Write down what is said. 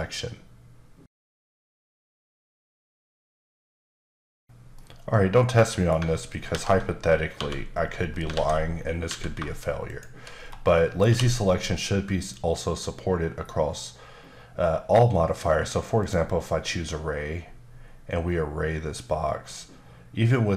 section. Alright, don't test me on this because hypothetically I could be lying and this could be a failure. But lazy selection should be also supported across all modifiers. So for example, if I choose array and we array this box, even with